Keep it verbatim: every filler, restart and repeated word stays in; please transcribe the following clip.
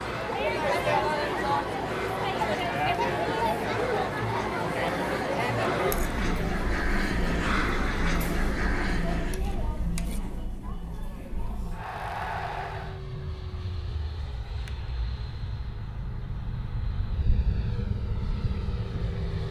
(no speech)